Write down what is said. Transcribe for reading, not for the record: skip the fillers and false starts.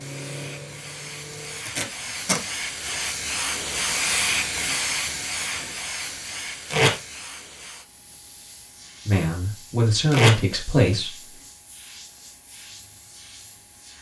Man, when the ceremony takes place,